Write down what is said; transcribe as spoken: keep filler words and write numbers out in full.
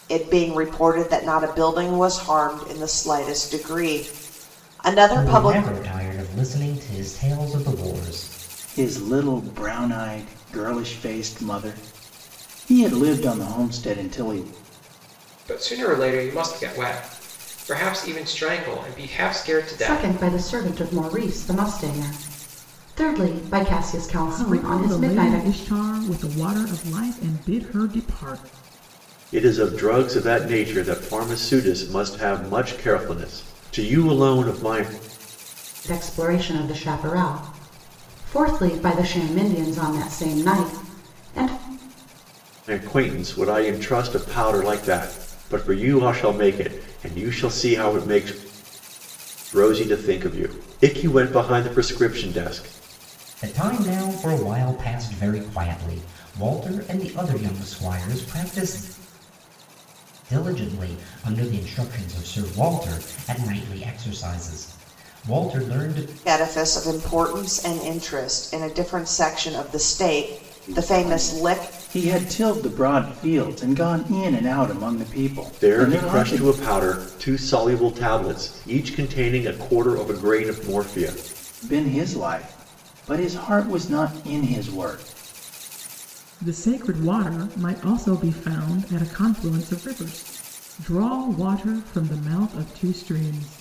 it being reported that not a building was harmed in the slightest degree. Another we public... never tired of listening to his tales of the wars. His little brown-eyed, girlish-faced mother. He had lived on the homestead until he... But sooner or later you must get wet. Perhaps even strangle and be half scared to death. Second, by the servant of Maurice, the Mustanger. Thirdly, by Cassius Calhoun on his midnight... Lady Ishtar with the water of life and bid her depart. It is of drugs of that nature that Pharmaceutists must have much carefulness. To you alone of my... exploration of the chaparral. Fourthly, by the Sham Indians on that same night. And... my acquaintance would I entrust a powder like that. But for you I shall make it, and you shall see how it makes rosy to think of you. Icky went behind the prescription desk. The time now for a while passed very quietly. Walter and the other young squires practiced diligently under the instructions of Sir Walter at nightly exercises. Walter learned edifice of importance and interest in a different section of the state, the famous Lick. He had tilled the broad fields and gone in and out among the people. There he crushed to a powder two soluble tablets, each containing a quarter of a grain of morphia. Been his life, but his heart was not in his work. The sacred water might also be found at a confluence of rivers. Draw water from the mouth of two streams.